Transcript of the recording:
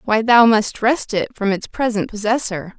why thou must wrest it from its present possessor.